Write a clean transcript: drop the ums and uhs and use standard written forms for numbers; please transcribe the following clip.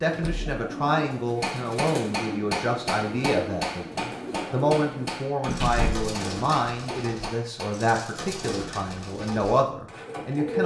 definition of a triangle can alone give you a just idea of that figure. The moment you form a triangle in your mind, it is this or that particular triangle and no other, and you can